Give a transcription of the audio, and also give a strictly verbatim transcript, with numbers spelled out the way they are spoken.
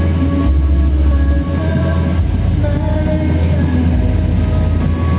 (no speech)